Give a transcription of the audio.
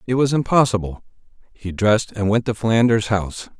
It was impossible. He dressed and went to Flanders' house.